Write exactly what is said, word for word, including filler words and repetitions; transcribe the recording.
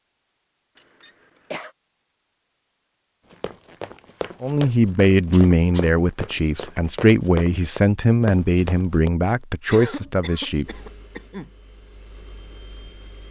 Only he bade remain there with the chiefs, and straightway he sent him and bade him bring back the choicest of his sheep.